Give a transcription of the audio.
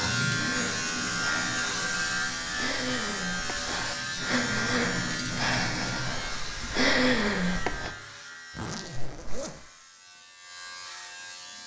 (no speech)